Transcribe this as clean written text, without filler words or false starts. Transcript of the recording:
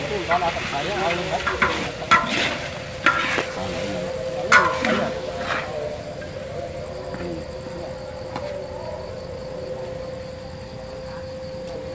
(no speech)